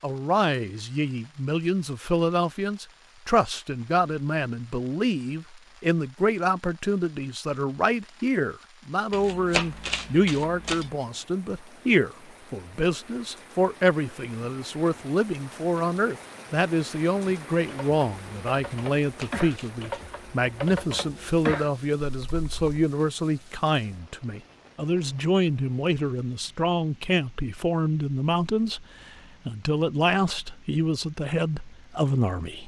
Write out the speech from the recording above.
Arise, ye millions of Philadelphians, trust in God and man, and believe in the great opportunities that are right here, not over in New York or Boston, but here, for business, for everything that is worth living for on earth. That is the only great wrong that I can lay at the feet of the magnificent Philadelphia that has been so universally kind to me. Others joined him later in the strong camp he formed in the mountains, until at last he was at the head of an army.